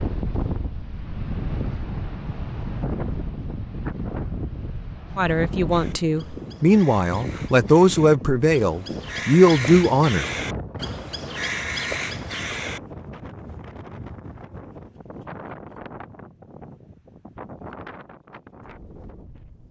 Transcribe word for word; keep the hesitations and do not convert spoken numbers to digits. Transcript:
Water if you want to. Meanwhile, let those who have prevailed yield due honor.